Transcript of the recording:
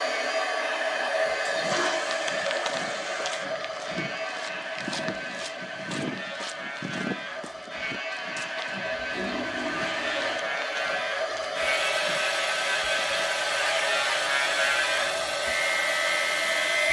(no speech)